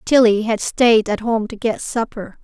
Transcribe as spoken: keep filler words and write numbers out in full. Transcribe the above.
Tilly had stayed at home to get supper.